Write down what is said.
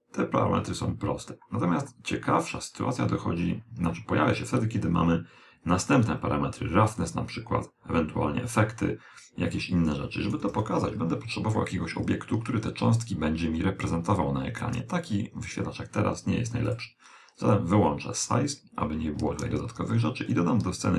Te parametry są proste. Natomiast ciekawsza sytuacja pojawia się wtedy, kiedy mamy następne parametry, roughness na przykład, ewentualnie efekty, jakieś inne rzeczy. Żeby to pokazać, będę potrzebował jakiegoś obiektu, który te cząstki będzie mi reprezentował na ekranie. Taki wyświetlacz jak teraz nie jest najlepszy. Zatem wyłączę size, aby nie było tutaj dodatkowych rzeczy i dodam do sceny